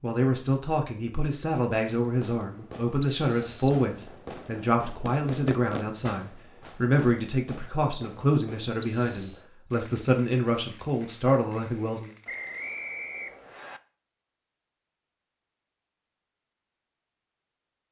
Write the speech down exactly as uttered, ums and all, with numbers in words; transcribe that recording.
While they were still talking he put his saddlebags over his arm, opened the shutter its full width, and dropped quietly to the ground outside, remembering to take the precaution of closing the shutter behind him, lest the sudden inrush of cold startle the Leffingwells.